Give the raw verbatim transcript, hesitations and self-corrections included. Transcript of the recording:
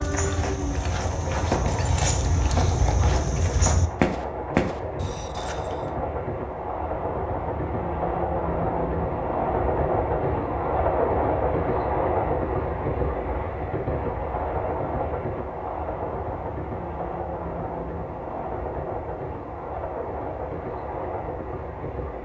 (no speech)